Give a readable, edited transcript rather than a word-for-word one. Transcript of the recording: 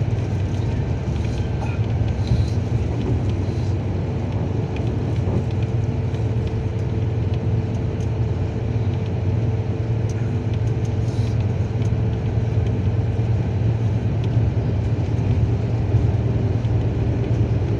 (no speech)